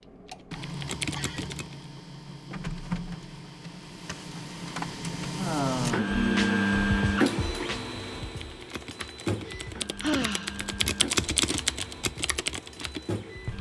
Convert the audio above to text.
(no speech)